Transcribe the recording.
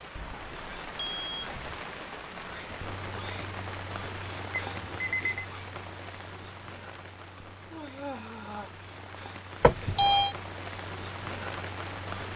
(no speech)